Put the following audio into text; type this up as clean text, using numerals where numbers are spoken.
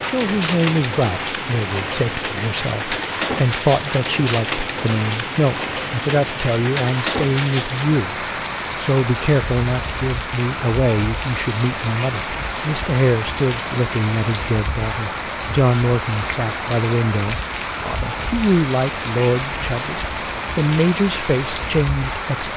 So his name is Ralph, Mildred said to herself, and thought that she liked the name. No, I forgot to tell you, I'm staying with you. So be careful not to give me away if you should meet my mother. Mr. Hare stood looking at his dead daughter. John Morton sat by the window. Do you like Lord Chudley? The Major's face changed expression.